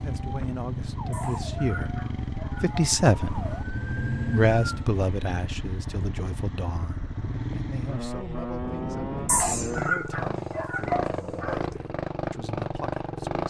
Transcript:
Passed away in August of this year. 57. Rest, beloved ashes, till the joyful dawn. And they have so muddled things up. Which was in the pocket of Swiss.